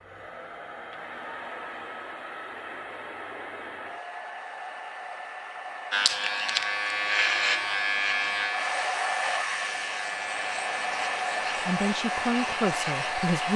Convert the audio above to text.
And then she clung closer to his